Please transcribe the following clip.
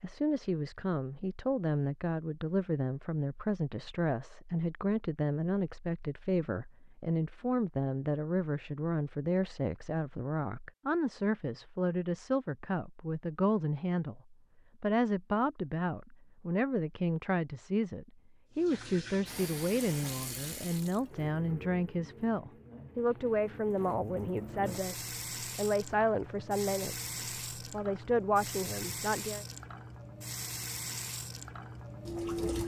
As soon as he was come, he told them that God would deliver them from their present distress, and had granted them an unexpected favor, and informed them that a river should run for their sakes out of the rock. On the surface floated a silver cup with a golden handle, but as it bobbed about, whenever the king tried to seize it, he was too thirsty to wait any longer and knelt down and drank his fill. He looked away from them all when he had said this, and lay silent for some minutes, while they stood watching him, not daring.